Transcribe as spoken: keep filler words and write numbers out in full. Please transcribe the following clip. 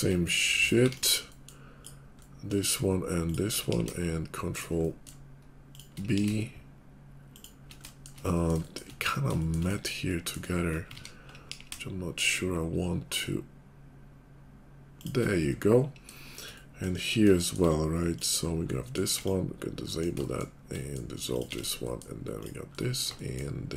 same shit. This one and this one, and control B. Uh, they kind of met here together, which I'm not sure I want to. There you go. And here as well, right? So we got this one, we can disable that and dissolve this one, and then we got this and